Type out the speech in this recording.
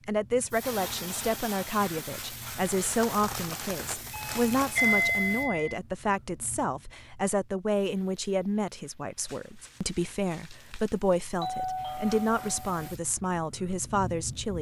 And at this recollection, Stepan Arkadyevitch, as is so often the case, was not so much annoyed at the fact itself as at the way in which he had met his wife's words. To be fair, but the boy felt it, and did not respond with a smile to his father's chilly